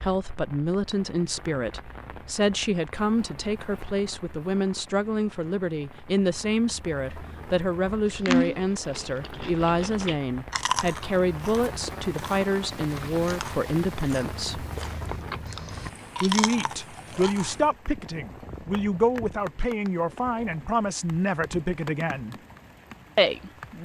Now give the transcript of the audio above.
health but militant in spirit, said she had come to take her place with the women struggling for liberty in the same spirit that her revolutionary ancestor, Eliza Zane, had carried bullets to the fighters in the war for independence. Will you eat? Will you stop picketing? Will you go without paying your fine and promise never to picket again? Hey,